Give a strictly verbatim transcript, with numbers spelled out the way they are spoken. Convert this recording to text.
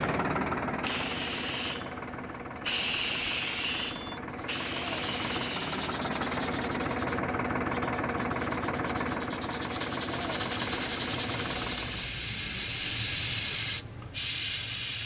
(no speech)